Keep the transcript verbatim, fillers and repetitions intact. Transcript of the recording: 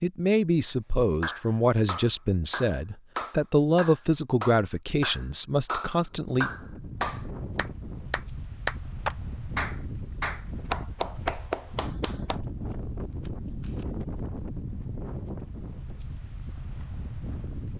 It may be supposed from what has just been said that the love of physical gratifications must constantly